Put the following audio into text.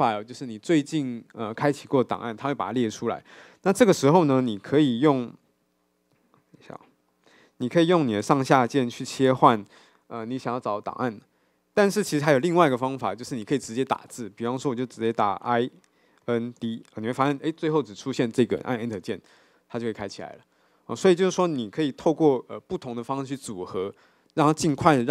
file， 就是你最近开启过的档案，它会把它列出来。那这个时候呢，你可以用你的上下键去切换你想要找的档案。但是其实还有另外一个方法，就是你可以直接打字，比方说我就直接打 IND， 你会发现最后只出现这个，按 Enter 键，它就会开起来了。所以就是说，你可以透过不同的方式去组合，让它尽快的